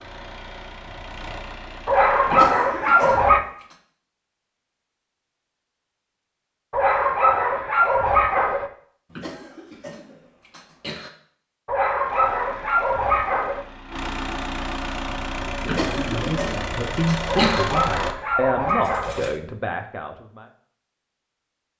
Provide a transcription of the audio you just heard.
I am not going to back out of my...